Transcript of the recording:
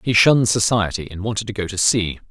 He shunned society and wanted to go to sea.